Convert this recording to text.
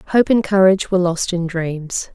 Hope and courage were lost in dreams.